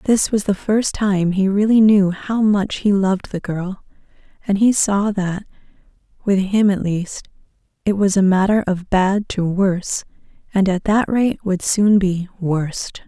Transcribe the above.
This was the first time he really knew how much he loved the girl, and he saw that, with him at least, it was a matter of bad to worse, and at that rate would soon be worst.